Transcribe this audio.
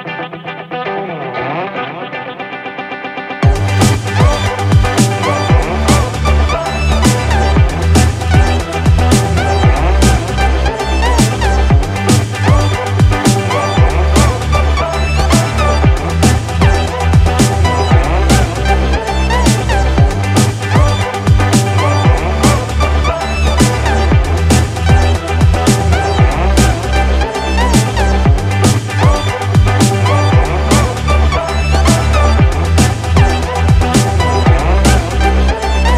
(no speech)